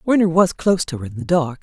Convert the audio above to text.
Werner was close to her in the dark,